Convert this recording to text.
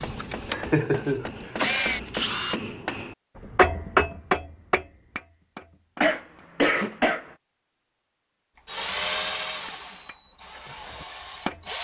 (no speech)